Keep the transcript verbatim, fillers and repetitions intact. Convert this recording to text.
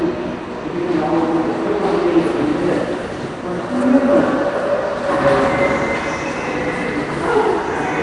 (no speech)